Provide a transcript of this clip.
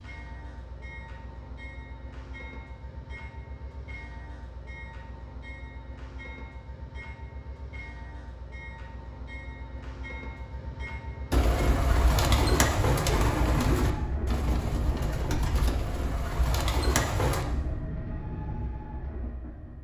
(no speech)